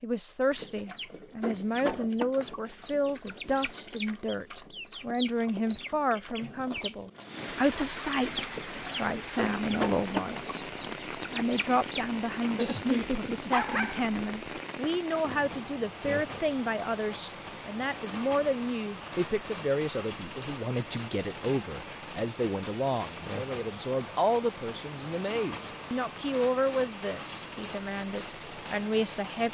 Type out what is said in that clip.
He was thirsty, and his mouth and nose were filled with dust and dirt, rendering him far from comfortable. "Out of sight!" cried Sam in a low voice, and they dropped down behind the stoop of the second tenement. "We know how to do the fair thing by others, and that is more than you." They picked up various other people who wanted to get it over as they went along, until they had absorbed all the persons in the maze. "Knock you over with this," he demanded, and raised a heavy